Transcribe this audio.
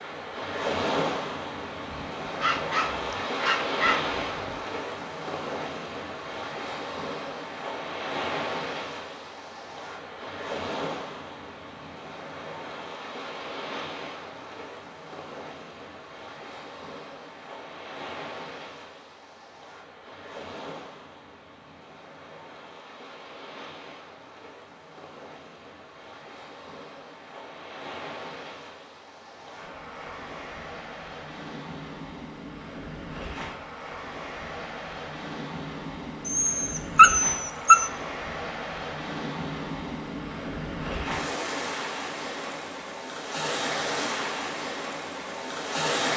(no speech)